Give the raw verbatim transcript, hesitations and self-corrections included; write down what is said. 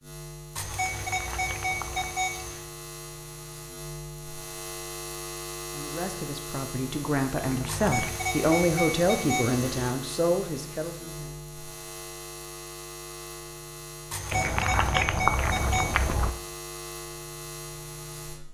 The rest of his property to Grandpa and himself. The only hotel keeper in the town sold his kettle.